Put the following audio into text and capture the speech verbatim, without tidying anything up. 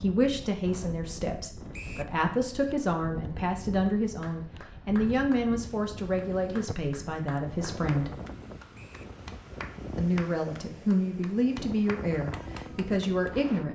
He wished to hasten their steps, but Athos took his arm and passed it under his own, and the young man was forced to regulate his pace by that of his friend. A near relative, whom you believe to be your heir, because you are ignorant